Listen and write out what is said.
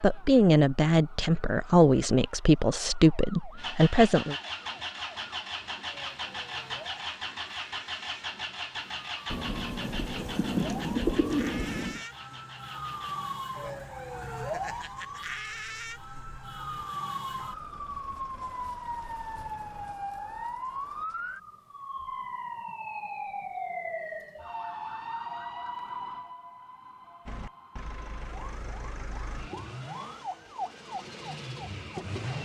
But being in a bad temper always makes people stupid, and presently